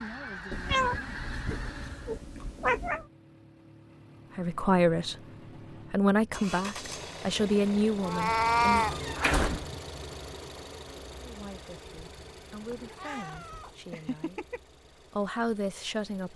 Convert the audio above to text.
I require it. And when I come back, I shall be a new woman. And we'll be friends, she and I. Oh, how this shutting up